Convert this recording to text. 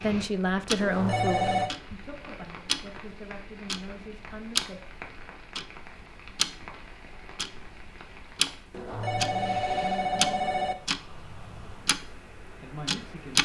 Then she laughed at her own fooling.